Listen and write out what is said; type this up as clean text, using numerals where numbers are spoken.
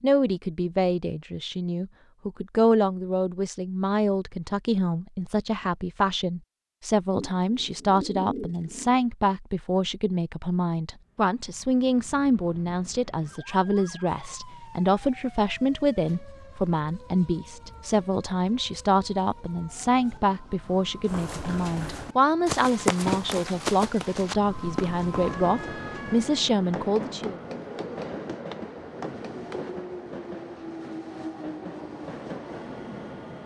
Nobody could be very dangerous, she knew, who could go along the road whistling My Old Kentucky Home in such a happy fashion. Several times she started up and then sank back before she could make up her mind. Front, a swinging signboard announced it as the Traveller's Rest, and offered refreshment within for man and beast. Several times she started up and then sank back before she could make up her mind. While Miss Allison marshalled her flock of little darkies behind the great rock, Mrs. Sherman called the children.